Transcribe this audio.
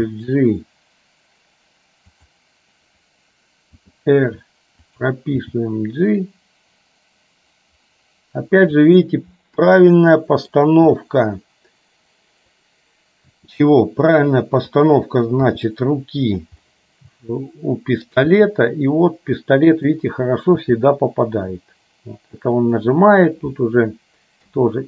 G. R. Прописываем G. Опять же, видите, правильная постановка. Чего? Правильная постановка, значит, руки у пистолета. И вот пистолет, видите, хорошо всегда попадает. Вот. Это он нажимает, тут уже тоже